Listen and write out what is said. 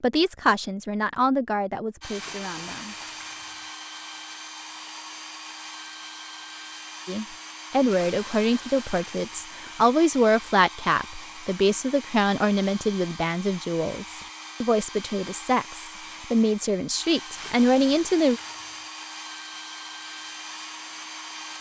But these cautions were not all the guard that was placed around them. Edward, according to the portraits, always wore a flat cap, the base of the crown ornamented with bands of jewels. The voice betrayed his sex. The maidservant shrieked, and running into the